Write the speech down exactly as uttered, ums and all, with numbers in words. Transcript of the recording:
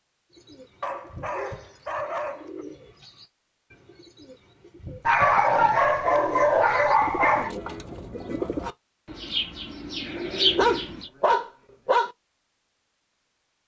(no speech)